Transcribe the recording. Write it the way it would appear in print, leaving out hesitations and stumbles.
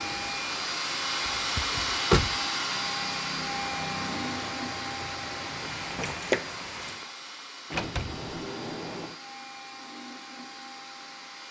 (no speech)